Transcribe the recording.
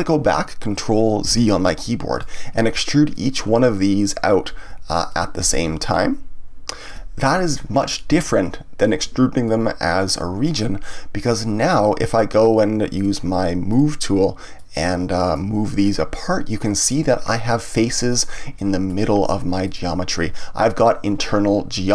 Go back, Control Z on my keyboard, and extrude each one of these out at the same time. That is much different than extruding them as a region, because now if I go and use my move tool and move these apart, you can see that I have faces in the middle of my geometry. I've got internal geometry